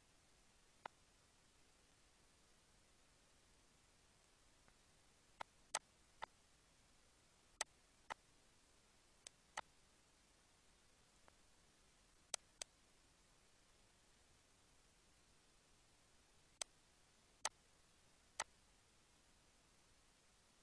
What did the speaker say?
(no speech)